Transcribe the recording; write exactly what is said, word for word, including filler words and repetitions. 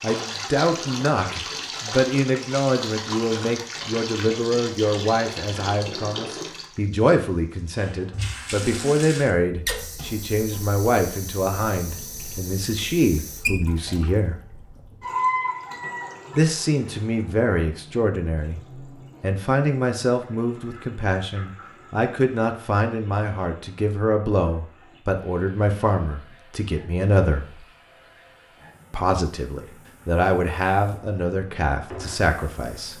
I doubt not, but in acknowledgment you will make your deliverer your wife as I have promised. He joyfully consented, but before they married, she changed my wife into a hind, and this is she whom you see here. This seemed to me very extraordinary, and finding myself moved with compassion, I could not find in my heart to give her a blow, but ordered my farmer to get me another. Positively, that I would have another calf to sacrifice.